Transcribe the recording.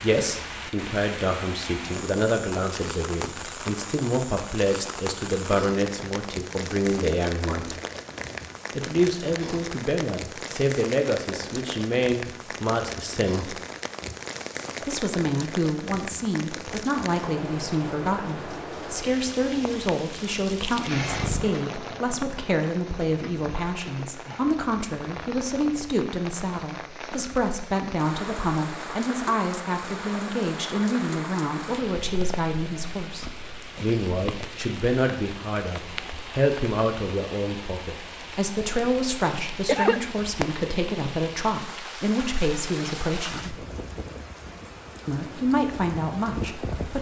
Yes, replied Durham swiftly, with another glance at the will, and still more perplexed as to the baronet's motive for bringing the young man. "It leaves everything to Bernard, save the legacies, which remain much the same." This was a man who, once seen, was not likely to be soon forgotten. Scarce 30 years old, he showed a countenance scathed, less with care than the play of evil passions. On the contrary, he was sitting stooped in the saddle, his breast bent down to the pommel, and his eyes actively engaged in reading the ground over which he was guiding his horse. "Meanwhile, should Bernard be hard up, help him out of your own pocket." As the trail was fresh, the strange horseman could take it up at a trot, in which pace he was approaching. He might find out much, but